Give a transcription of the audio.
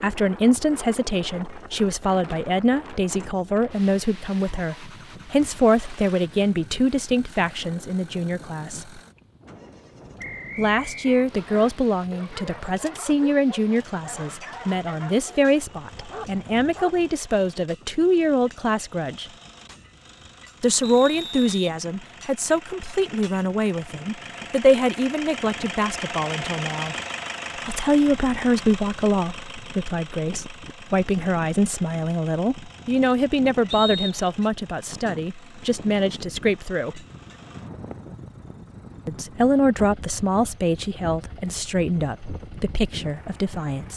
After an instant's hesitation, she was followed by Edna, Daisy Culver, and those who'd come with her. Henceforth, there would again be 2 distinct factions in the junior class. Last year, the girls belonging to the present senior and junior classes met on this very spot and amicably disposed of a 2-year-old class grudge. The sorority enthusiasm had so completely run away with them that they had even neglected basketball until now. "I'll tell you about her as we walk along," replied Grace, wiping her eyes and smiling a little. You know, Hippie never bothered himself much about study, just managed to scrape through. Eleanor dropped the small spade she held and straightened up, the picture of defiance.